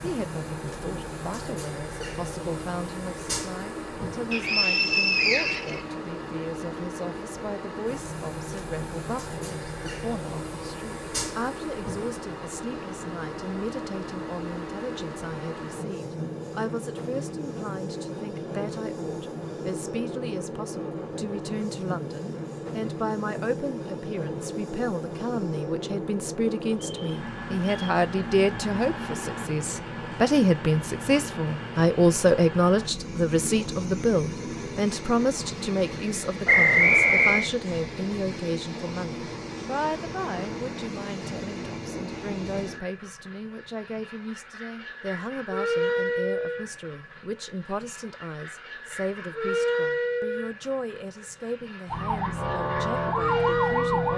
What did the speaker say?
He had not even thought of butter as a possible fountain of supply until his mind had been brought back to the affairs of his office by the voice of Sir Raffle Buffle at the corner of the street. After exhausting a sleepless night and meditating on the intelligence I had received, I was at first inclined to think that I ought, as speedily as possible, to return to London, and by my open appearance repel the calumny which had been spread against me. He had hardly dared to hope for success, but he had been successful. I also acknowledged the receipt of the bill, and promised to make use of the contents if I should have any occasion for money. By the by, would you mind telling Thompson to bring those papers to me which I gave him yesterday? There hung about him an air of mystery, which in Protestant eyes savoured of priestcraft. Your joy at escaping the hands of Jacobite recruiting